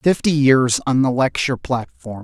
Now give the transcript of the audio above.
50 years on the lecture platform.